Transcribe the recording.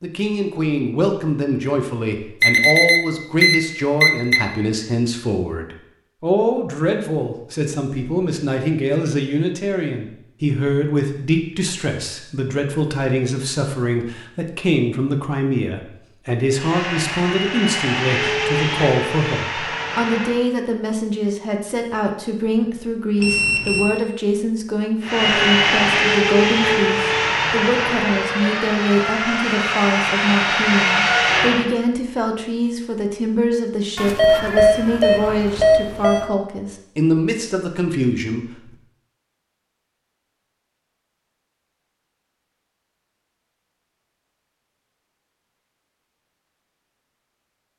The king and queen welcomed them joyfully, and all was greatest joy and happiness henceforward. "Oh, dreadful," said some people. "Miss Nightingale is a Unitarian." He heard with deep distress the dreadful tidings of suffering that came from the Crimea, and his heart responded instantly to the call for help. On the day that the messengers had set out to bring through Greece the word of Jason's going forth in quest of the golden fleece, the woodcutters made their way up into the forest of Mount Pelion. They began to fell trees for the timbers of the ship that was to make the voyage to far Colchis. In the midst of the confusion,